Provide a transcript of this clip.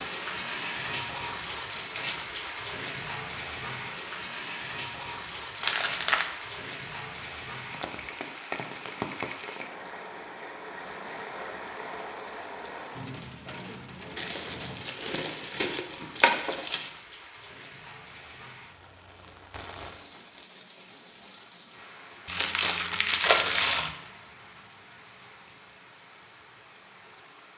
(no speech)